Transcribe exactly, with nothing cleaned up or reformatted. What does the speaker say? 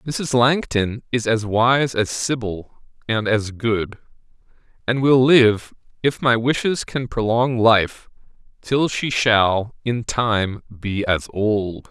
Missus Langton is as wise as Sybil and as good, and will live, if my wishes can prolong life, till she shall in time be as old.